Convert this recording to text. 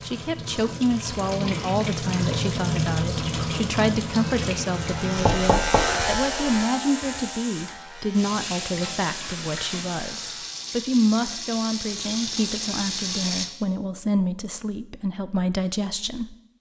She kept choking and swallowing all the time that she thought about it. She tried to comfort herself with the idea that what he imagined her to be did not alter the fact of what she was. "But you must go on preaching. Keep it till after dinner, when it will send me to sleep and help my digestion."